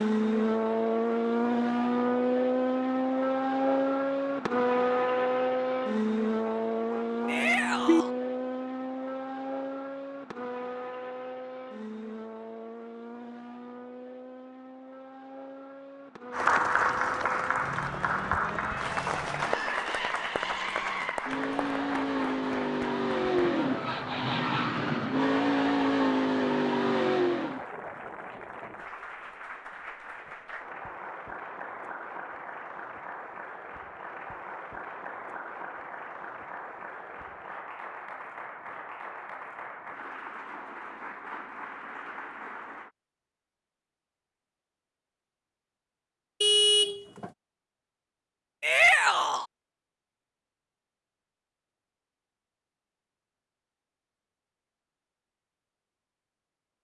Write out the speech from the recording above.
(no speech)